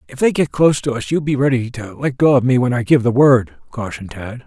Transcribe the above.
If they get close to us, you be ready to let go of me when I give the word," cautioned Tad.